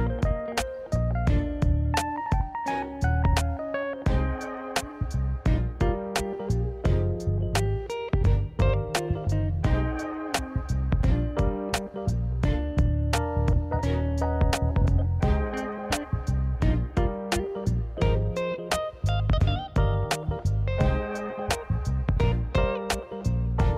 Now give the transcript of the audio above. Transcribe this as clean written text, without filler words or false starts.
(no speech)